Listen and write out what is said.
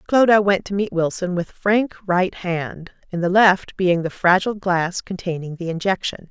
Clodagh went to meet Wilson with frank right hand, in the left being the fragile glass containing the injection.